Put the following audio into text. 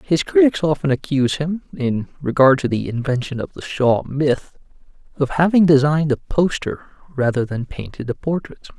His critics often accuse him, in regard to the invention of the Shaw myth, of having designed a poster rather than painted a portrait.